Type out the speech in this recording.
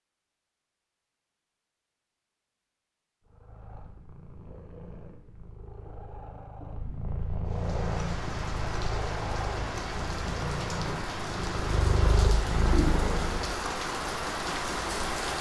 (no speech)